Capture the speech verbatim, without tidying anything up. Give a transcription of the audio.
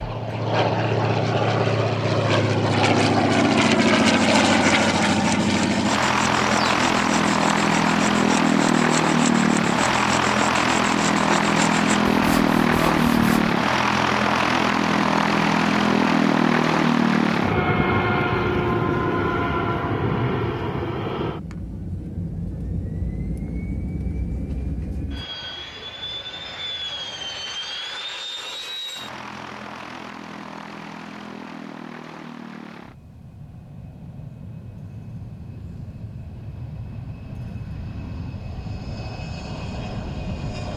(no speech)